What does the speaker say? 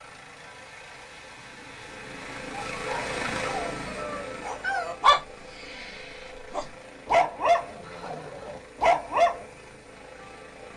(no speech)